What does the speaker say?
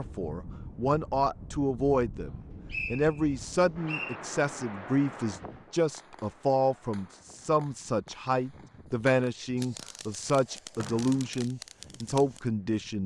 Therefore, one ought to avoid them, and every sudden excessive grief is just a fall from some such height, the vanishing of such a delusion, and so condition